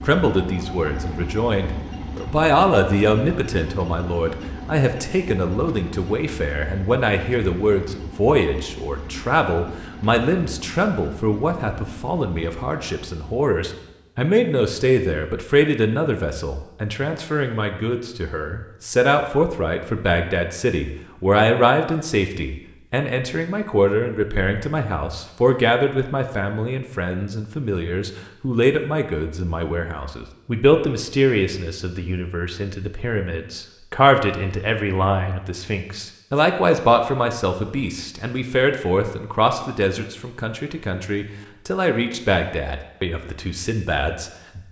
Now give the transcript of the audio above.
trembled at these words, and rejoined, "By Allah the Omnipotent, O my lord, I have taken a loathing to wayfare, and when I hear the words voyage or travel, my limbs tremble for what hath befallen me of hardships and horrors. I made no stay there, but freighted another vessel, and transferring my goods to her, set out forthright for Baghdad city, where I arrived in safety, and entering my quarter and repairing to my house, foregathered with my family and friends and familiars, who laid up my goods in my warehouses. We built the mysteriousness of the universe into the pyramids, carved it into every line of the Sphinx. I likewise bought for myself a beast, and we fared forth and crossed the deserts from country to country, till I reached Baghdad, of the two Sinbads.